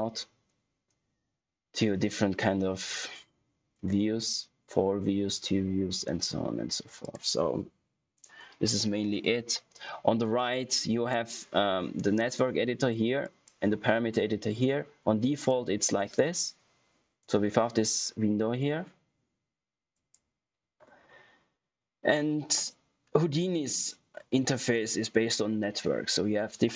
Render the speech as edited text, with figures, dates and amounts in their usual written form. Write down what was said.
out to different kind of views, 4 views, 2 views, and so on and so forth. So this is mainly it. On the right, you have the network editor here and the parameter editor here. On default, it's like this. So without this window here. And Houdini's interface is based on networks. So you have different